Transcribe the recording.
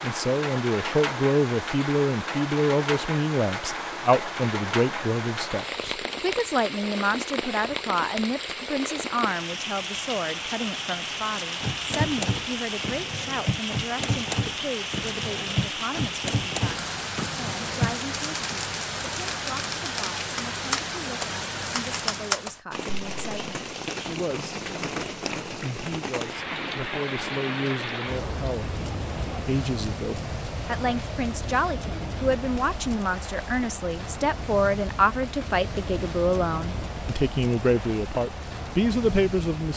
and so, under a short grove of feebler and feebler over-swinging lamps, out under the great grove of stars. Quick as lightning the monster put out a claw and nipped the prince's arm which held the sword, cutting it from its body. Suddenly he heard a great shout from the direction of the cage where the baby hippopotamus was confined, and, rising to his feet, the prince walked to the box and attempted to look out and discover what was causing the excitement. He was, before the slow years of the North Tower, ages ago. At length Prince Jollykin, who had been watching the monster earnestly, stepped forward and offered to fight the Gigaboo alone. Taking him gravely apart, "These are the papers of M.